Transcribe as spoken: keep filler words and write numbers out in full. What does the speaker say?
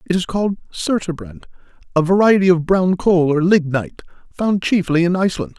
It is called surturbrand, a variety of brown coal or lignite, found chiefly in Iceland.